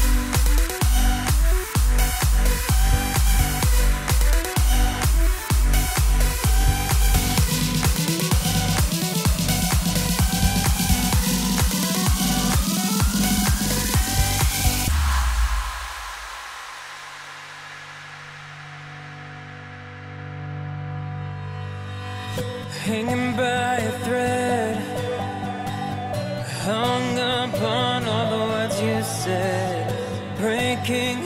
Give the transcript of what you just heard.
Hanging by a thread, hung up on all the words you said, breaking